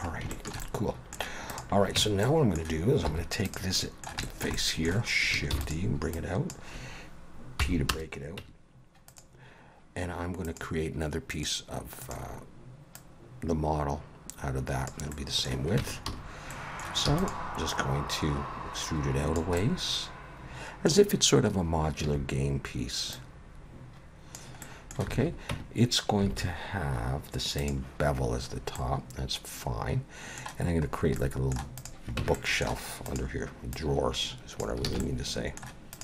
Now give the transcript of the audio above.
All right, cool. All right, so now what I'm going to do is I'm going to take this face here, Shift-D, and bring it out, P to break it out, and I'm going to create another piece of the model out of that. It'll be the same width. So I'm just going to extrude it out a ways, as if it's sort of a modular game piece. Okay, it's going to have the same bevel as the top. That's fine. And I'm going to create like a little bookshelf under here. Drawers is what I really mean to say.